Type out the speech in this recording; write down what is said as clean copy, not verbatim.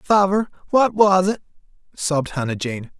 "Father, what was it?" sobbed Hannah Jane.